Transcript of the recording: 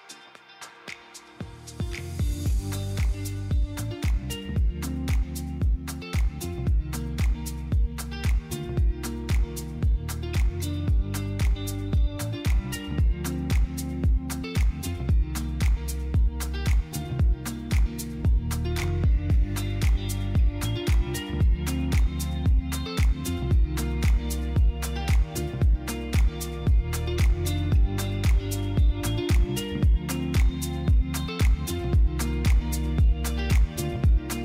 (no speech)